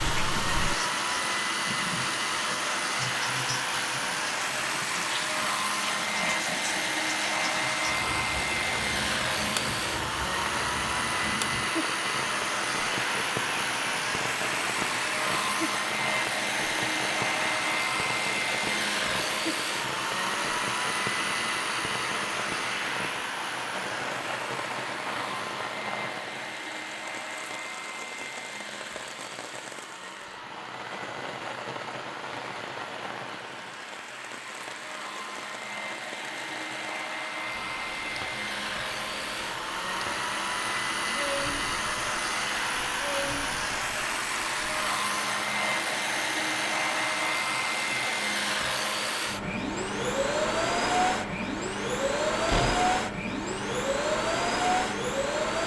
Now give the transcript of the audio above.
(no speech)